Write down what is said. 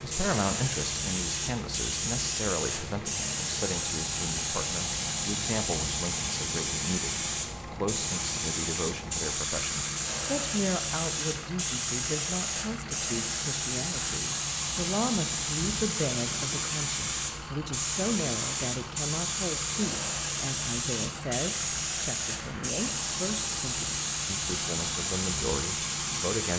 A paramount interest in these canvases necessarily prevented him from setting to his junior partner the example which Lincoln so greatly needed, close and steady devotion to their profession. Such mere outward decency does not constitute Christianity. The law must cleave the bed of the conscience, which is so narrow that it cannot hold peace, as Isaiah says, chapter 28, verse 20. The truthfulness of the majority vote against